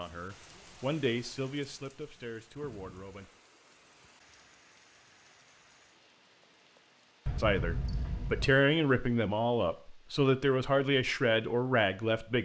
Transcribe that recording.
on her. One day, Sylvia slipped upstairs to her wardrobe and either, but tearing and ripping them all up, so that there was hardly a shred or rag left big